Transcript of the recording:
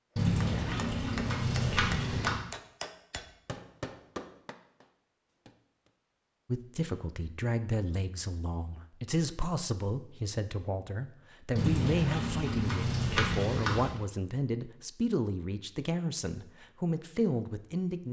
with difficulty dragged their legs along. "It is possible," he said to Walter, "that we may have fighting here," before what was intended speedily reached the garrison, whom it filled with indignation